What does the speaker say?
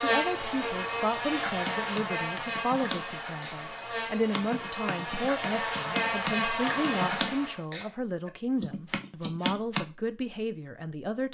The other pupils thought themselves at liberty to follow this example, and in a month's time poor Esther had completely lost control of her little kingdom. They were models of good behavior, and the other